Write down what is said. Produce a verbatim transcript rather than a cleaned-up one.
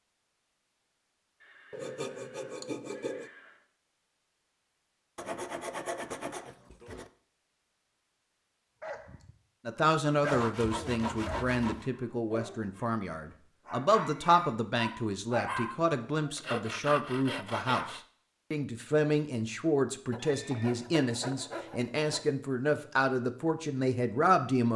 A thousand other of those things would brand the typical western farmyard. Above the top of the bank to his left, he caught a glimpse of the sharp roof of the house. To Fleming and Schwartz protesting his innocence and asking for enough out of the fortune they had robbed him